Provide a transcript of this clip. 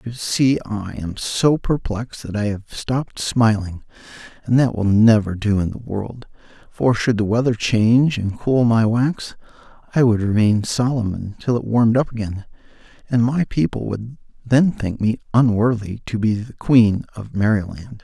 You see, I am so perplexed that I have stopped smiling, and that will never do in the world. For should the weather change and cool my wax, I would remain solemn until it warmed up again, and my people would then think me unworthy to be the Queen of Merryland.